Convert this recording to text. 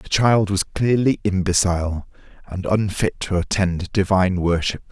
The child was clearly imbecile and unfit to attend divine worship.